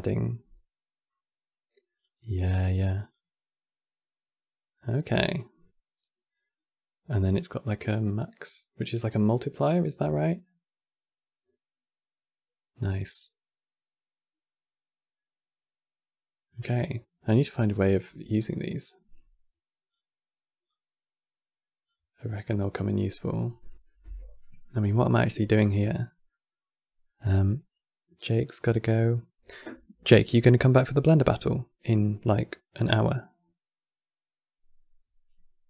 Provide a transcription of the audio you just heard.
thing. Yeah. Okay. And then it's got like a max, which is like a multiplier, is that right? Nice. Okay, I need to find a way of using these. I reckon they'll come in useful. I mean, what am I actually doing here? Jake's got to go. Jake, you going to come back for the Blender battle in like an hour?